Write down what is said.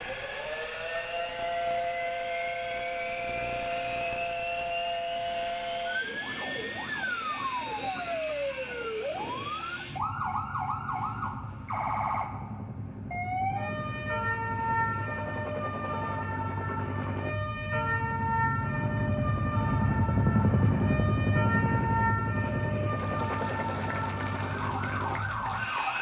(no speech)